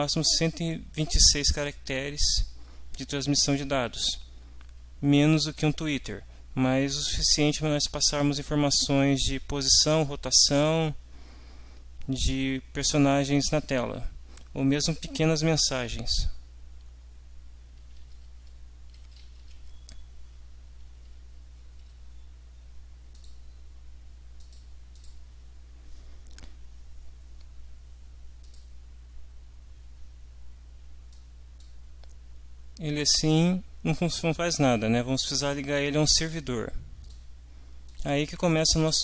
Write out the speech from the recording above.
máximo 126 caracteres de transmissão de dados, menos do que um Twitter, mas o suficiente para nós passarmos informações de posição, rotação, de personagens na tela, ou mesmo pequenas mensagens. Ele assim não faz nada, né? Vamos precisar ligar ele a um servidor. Aí que começa o nosso